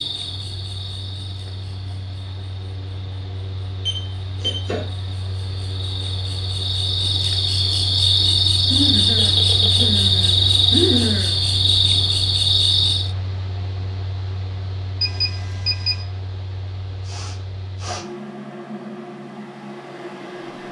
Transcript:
(no speech)